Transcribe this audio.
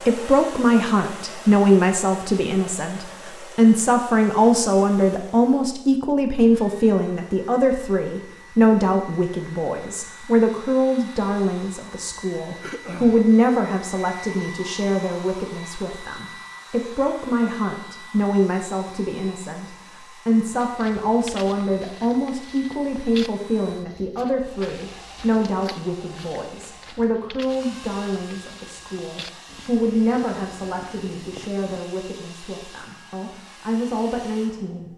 It broke my heart, knowing myself to be innocent, and suffering also under the almost equally painful feeling that the other three, no doubt wicked boys, were the cruel darlings of the school, who would never have selected me to share their wickedness with them. It broke my heart, knowing myself to be innocent, and suffering also under the almost equally painful feeling that the other three, no doubt wicked boys, were the cruel darlings of the school, who would never have selected me to share their wickedness with them. I was all but 19.